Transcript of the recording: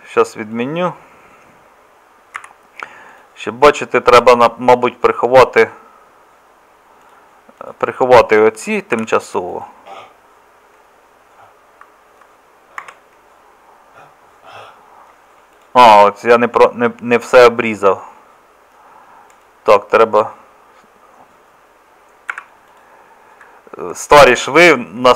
Зараз відміню. Щоб бачите, треба, мабуть, приховати оці тимчасово. Ось я не все обрізав. Так, треба... Старі шви